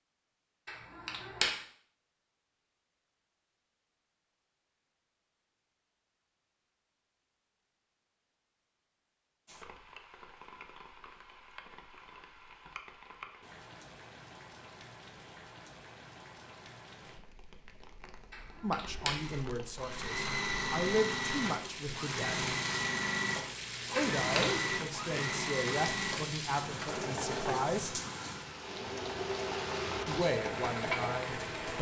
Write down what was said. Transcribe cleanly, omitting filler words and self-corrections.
Much on the inward sources. I live too much with the dead. Ada, exclaimed Celia, looking at the book in surprise. Wait one time.